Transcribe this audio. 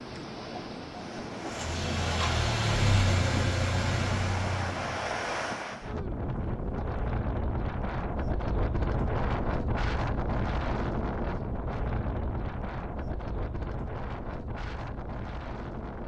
(no speech)